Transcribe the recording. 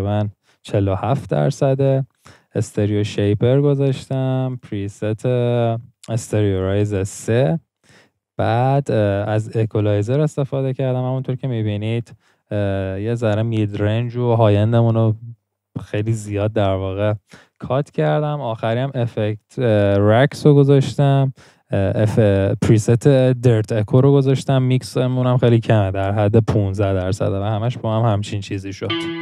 من 47%. استریو شیپر گذاشتم، پریست استریورایز 3. بعد از اکولایزر استفاده کردم، همونطور که میبینید یه ذره مید رنج و های اندمون رو خیلی زیاد در واقع کات کردم. آخری هم افکت رکس رو گذاشتم، پریست درت اکو رو گذاشتم. میکسمون هم خیلی کمه، در حد 15% و همش با هم همچین چیزی شد.